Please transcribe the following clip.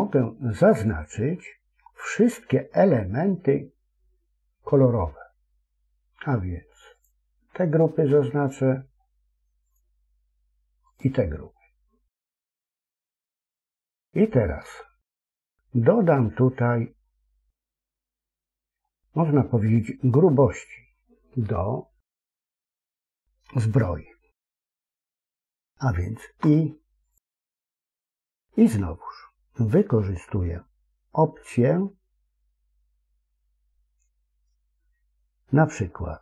mogę zaznaczyć wszystkie elementy kolorowe. A więc te grupy zaznaczę i te grupy. I teraz dodam tutaj, można powiedzieć, grubości do zbroi. A więc i znowuż wykorzystuję opcję, na przykład